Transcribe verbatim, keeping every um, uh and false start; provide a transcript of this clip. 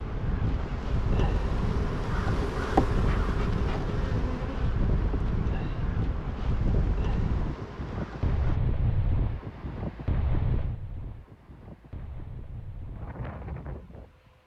(no speech)